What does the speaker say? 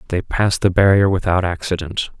They passed the barrier without accident.